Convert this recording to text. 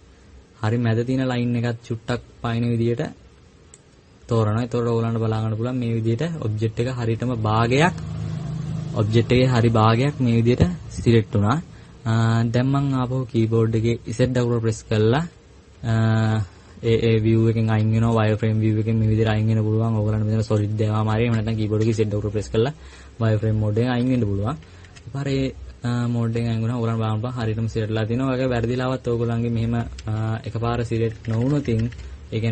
හරි මැද තියෙන ලයින් එකත් චුට්ටක් පායන විදියට තෝරනවා. ඒතකොට ඕගොල්ලන්ට බලා ගන්න පුළුවන් මේ විදියට ඔබ්ජෙක්ට් එක හරියටම භාගයක් ඔබ්ජෙක්ට් එකේ හරි භාගයක් මේ විදියට සිලෙක්ට් වුණා. දැන් මම ආපහු කීබෝඩ් එකේ Z ප්‍රෙස් කළා. ඒ view එකෙන් අයින් වෙනවා wireframe view එකෙන් මේ විදිහට අයින් වෙන්න පුළුවන්. ඕගොල්ලන්ට මෙතන solid දේවාම හරි එහෙම නැත්නම් keyboard එකේ Z ප්‍රෙස් කරලා wireframe mode එකෙන් අයින් වෙන්න පුළුවන්. ඊපස්සේ mode එකෙන් අයින් වුණා. ඕගොල්ලන් බලන්න හරියටම select ලා තිනවා. ඒක වැරදිලාවත් ඕගොල්ලන්ගේ මෙහෙම එකපාර select නොවුනොත්